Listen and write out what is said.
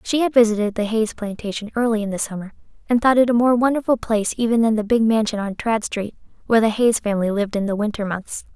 She had visited the Hayes plantation early in the summer and thought it a more wonderful place even than the big mansion on Tradd Street, where the Hayes family lived in the winter months.